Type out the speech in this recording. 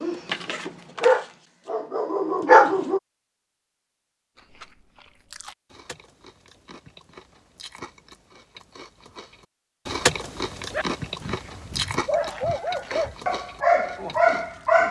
(no speech)